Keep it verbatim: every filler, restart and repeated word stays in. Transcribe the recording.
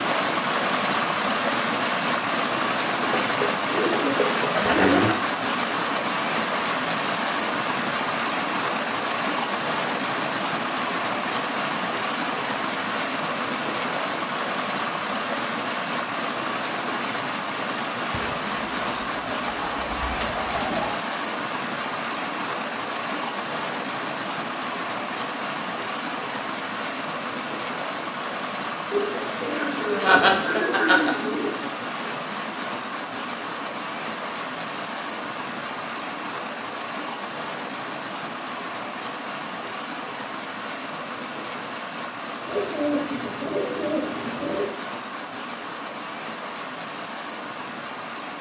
(no speech)